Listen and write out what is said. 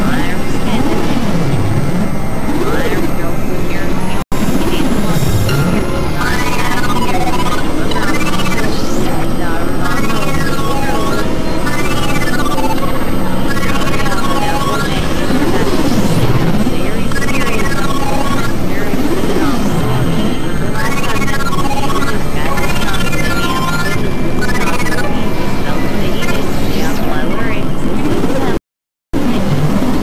(no speech)